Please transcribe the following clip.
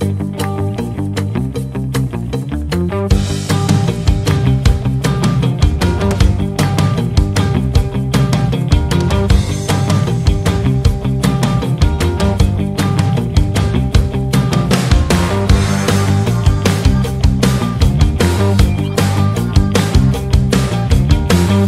(no speech)